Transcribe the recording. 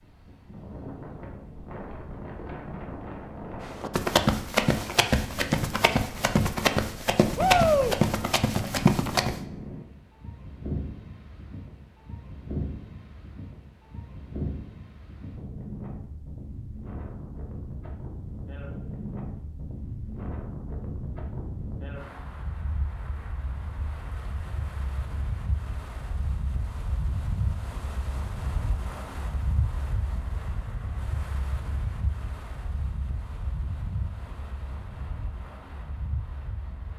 (no speech)